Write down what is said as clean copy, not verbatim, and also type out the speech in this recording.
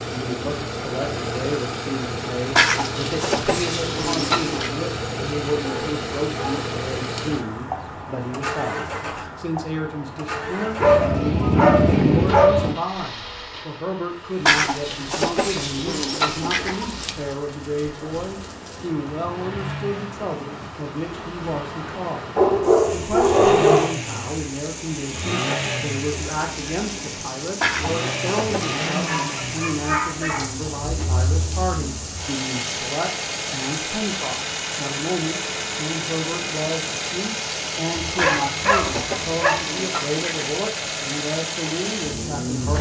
Since Ayrton's disappearance, for Herbert could not yet be conquered, and was not the least terror of the brave boy. He well understood the trouble of which he was the cause. The question was how, in their condition, they were to act against the pirates, or expel themselves in the act of November by pirate parties, being Select and Pencroft. At a moment when Herbert was asleep and could not sleep, so he was afraid of the bullet, and as the wind was Captain